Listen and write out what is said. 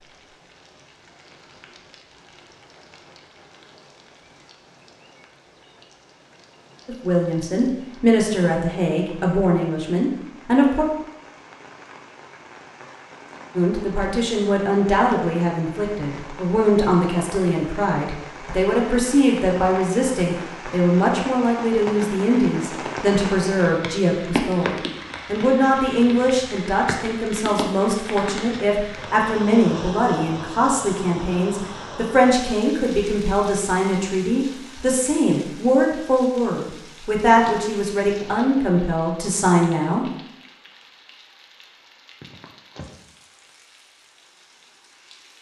Williamson, minister at The Hague, a born Englishman, and of course the partition would undoubtedly have inflicted, a wound on the Castilian pride. They would have perceived that by resisting, they were much more likely to lose the Indies than to preserve Guipuzcoa. And would not the English and Dutch think themselves most fortunate if, after many bloody and costly campaigns, the French king could be compelled to sign a treaty, the same, word for word, with that which he was ready uncompelled to sign now?